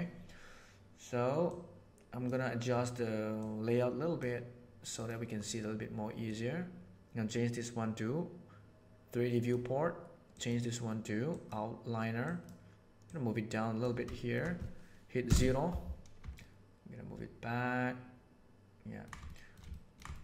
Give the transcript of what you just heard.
So I'm gonna adjust the layout a little bit so that we can see it a little bit more easier. I'm gonna change this one to 3D viewport, change this one to outliner. I'm gonna move it down a little bit here, hit 0. I'm gonna move it back, yeah.